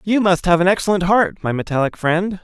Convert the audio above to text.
You must have an excellent heart, my metallic friend.